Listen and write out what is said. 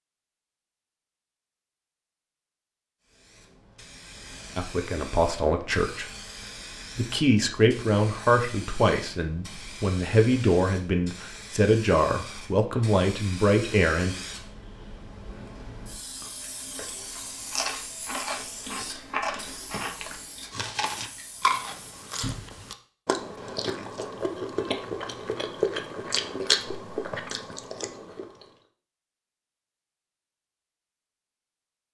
Catholic and Apostolic Church. The key scraped round harshly twice, and when the heavy door had been set ajar, welcome light and bright air and